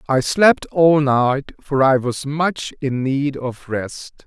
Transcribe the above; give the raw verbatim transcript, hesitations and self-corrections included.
I slept all night, for I was much in need of rest.